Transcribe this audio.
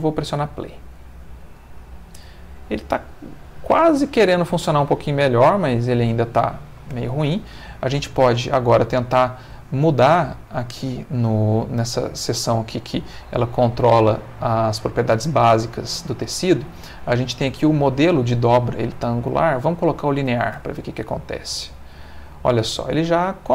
Vou pressionar play. Ele está quase querendo funcionar um pouquinho melhor, mas ele ainda está meio ruim. A gente pode agora tentar mudar aqui nessa seção aqui que ela controla as propriedades básicas do tecido. A gente tem aqui o modelo de dobra, ele está angular. Vamos colocar o linear para ver o que acontece. Olha só, ele já